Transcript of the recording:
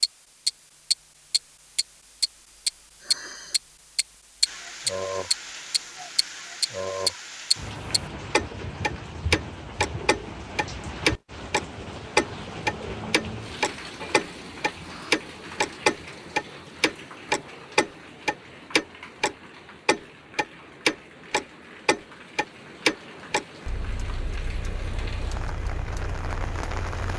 (no speech)